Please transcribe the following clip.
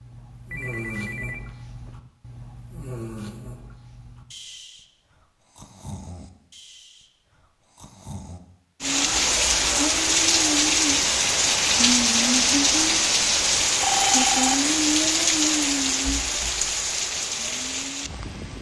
(no speech)